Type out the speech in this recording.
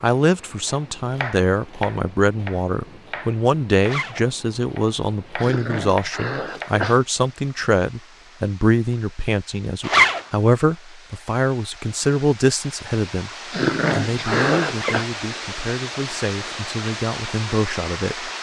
I lived for some time there upon my bread and water, when one day, just as it was on the point of exhaustion, I heard something tread, and breathing or panting as it. However, the fire was a considerable distance ahead of them, and they believed that they would be comparatively safe until they got within bowshot of it.